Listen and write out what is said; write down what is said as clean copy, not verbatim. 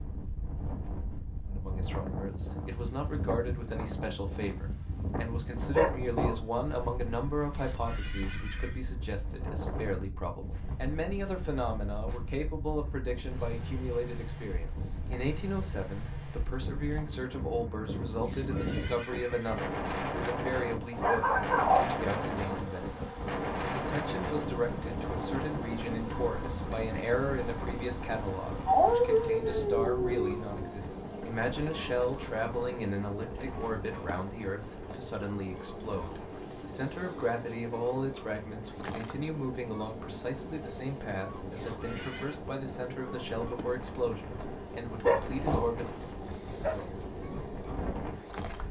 among astronomers, it was not regarded with any special favor, and was considered merely as one among a number of hypotheses which could be suggested as fairly probable. And many other phenomena were capable of prediction by accumulated experience. In 1807, the persevering search of Olbers resulted in the discovery of another, with invariably orbiting, which Gauss named Vesta. His attention was directed to a certain region in Taurus by an error in the previous catalogue, which contained a star really non-existent. Imagine a shell traveling in an elliptic orbit round the Earth to suddenly explode. The center of gravity of all its fragments would continue moving along precisely the same path as had been traversed by the center of the shell before explosion, and would complete its orbit.